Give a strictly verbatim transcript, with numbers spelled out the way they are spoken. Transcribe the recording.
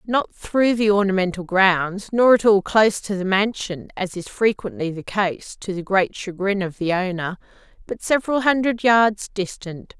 not through the ornamental grounds, nor at all close to the mansion, as is frequently the case, to the great chagrin of the owner, but several hundred yards distant.